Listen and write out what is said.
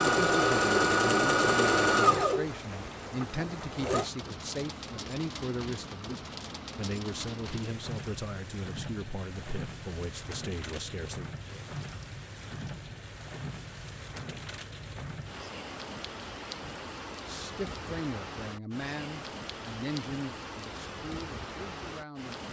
administration intended to keep his secret safe from any further risk of leak. When they were settled, he himself retired to an obscure part of the pit, from which the stage was scarcely visible. Stiff framework bearing a man and an engine with extruded and tubed around an